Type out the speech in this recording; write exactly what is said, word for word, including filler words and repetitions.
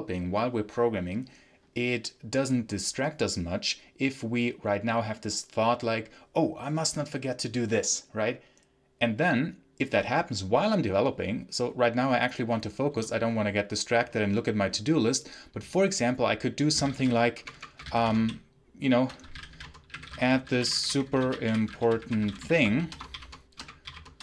while we're programming, it doesn't distract us much if we right now have this thought like, oh, I must not forget to do this, right? And then if that happens while I'm developing, so right now I actually want to focus, I don't want to get distracted and look at my to-do list, but for example, I could do something like, um, you know, add this super important thing